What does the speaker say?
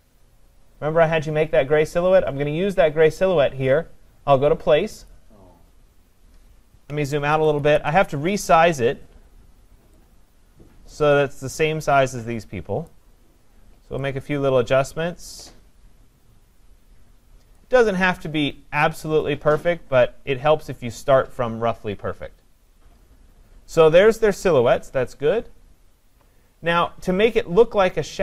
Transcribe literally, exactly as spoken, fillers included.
Remember I had you make that gray silhouette? I'm going to use that gray silhouette here. I'll go to place. Let me zoom out a little bit. I have to resize it so that it's the same size as these people. So we'll make a few little adjustments. It doesn't have to be absolutely perfect, but it helps if you start from roughly perfect. So there's their silhouettes. That's good. Now, to make it look like a shadow,